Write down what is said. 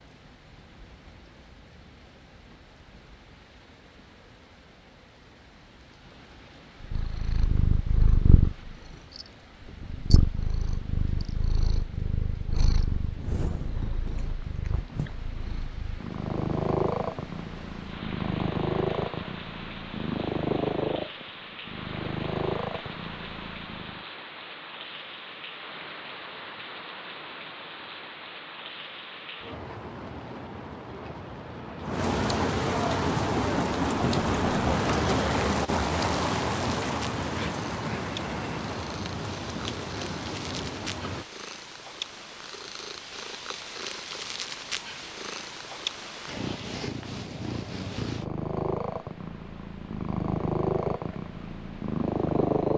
(no speech)